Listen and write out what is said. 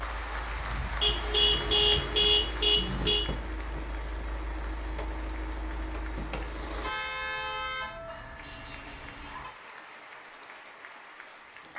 (no speech)